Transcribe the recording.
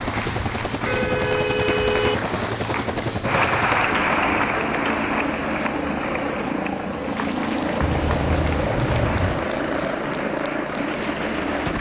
(no speech)